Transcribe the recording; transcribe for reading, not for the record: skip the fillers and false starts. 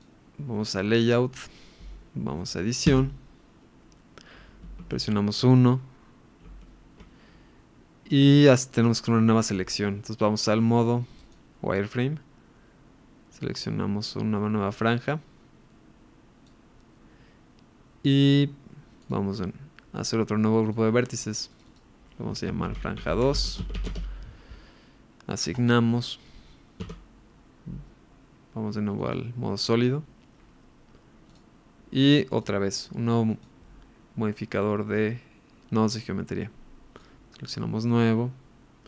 Vamos a Layout, vamos a Edición, presionamos 1 y tenemos una nueva selección. Entonces vamos al modo Wireframe, seleccionamos una nueva franja y vamos a hacer otro nuevo grupo de vértices. Vamos a llamar franja 2, asignamos, vamos de nuevo al modo sólido y otra vez un nuevo modificador de nodos de geometría. Seleccionamos nuevo,